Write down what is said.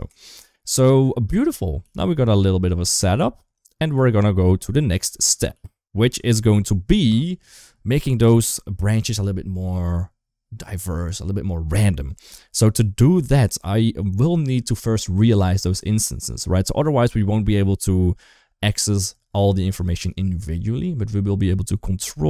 So beautiful. Now we got a little bit of a setup, and we're gonna go to the next step, which is going to be making those branches a little bit more diverse, a little bit more random. So to do that, I will need to first realize those instances, right? So otherwise we won't be able to access all the information individually, but we will be able to control